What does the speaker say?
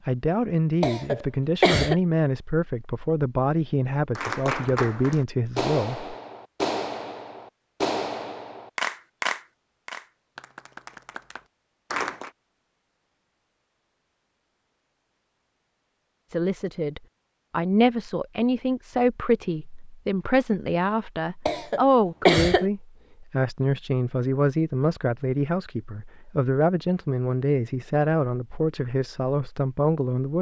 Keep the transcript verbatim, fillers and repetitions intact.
I doubt indeed, if the condition of any man is perfect before the body he inhabits is altogether obedient to his will. Solicited. I never saw anything so pretty. Then presently after, oh, Wiggly, asked Nurse Jane Fuzzy Wuzzy, the muskrat lady housekeeper, of the rabbit gentleman one day as he sat out on the porch of his hollow stump bungalow in the woods.